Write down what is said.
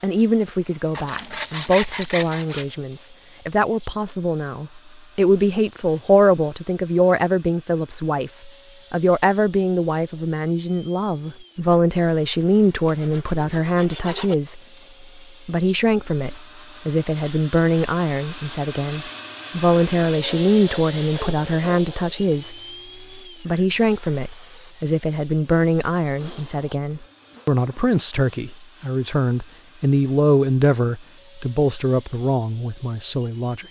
And even if we could go back and both fulfill our engagements, if that were possible now, it would be hateful, horrible to think of your ever being Philip's wife, of your ever being the wife of a man you didn't love. Involuntarily, she leaned toward him and put out her hand to touch his. But he shrank from it, as if it had been burning iron, and said again. Involuntarily, she leaned toward him and put out her hand to touch his. But he shrank from it, as if it had been burning iron, and said again. "You're not a prince, Turkey," I returned, in the low endeavor to bolster up the wrong with my silly logic.